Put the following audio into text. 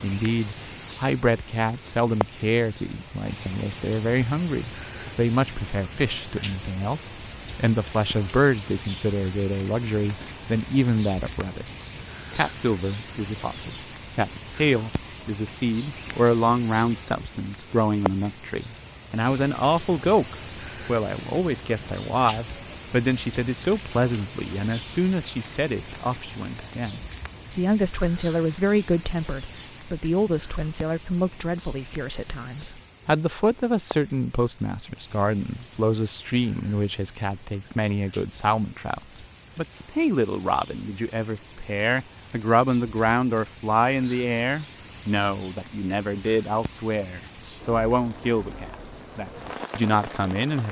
Indeed, high-bred cats seldom care to eat mice unless they are very hungry. They much prefer fish to anything else, and the flesh of birds they consider a greater luxury than even that of rabbits. Cat silver is a fossil. Cat's tail is a seed, or a long round substance growing on a nut tree. And I was an awful gowk. Well, I always guessed I was. But then she said it so pleasantly, and as soon as she said it, off she went again. The youngest twin sailor is very good-tempered, but the oldest twin sailor can look dreadfully fierce at times. At the foot of a certain postmaster's garden flows a stream in which his cat takes many a good salmon trout. But stay, little Robin, did you ever spare a grub on the ground or fly in the air? No, that you never did, I'll swear. So I won't kill the cat, that's all. Do not come in and have